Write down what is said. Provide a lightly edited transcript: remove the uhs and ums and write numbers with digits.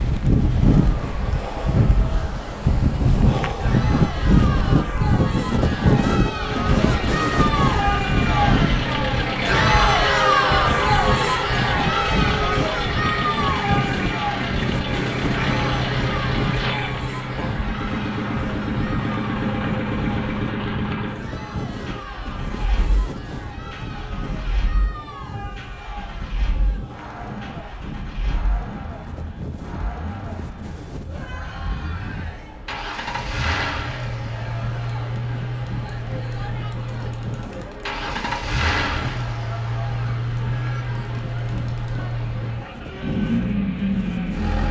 (no speech)